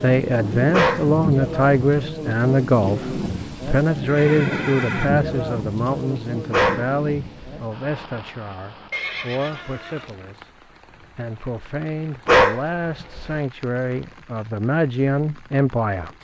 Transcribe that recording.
They advanced along the Tigris and the Gulf, penetrated through the passes of the mountains into the valley of Estachar, or Persepolis, and profaned the last sanctuary of the Magian empire.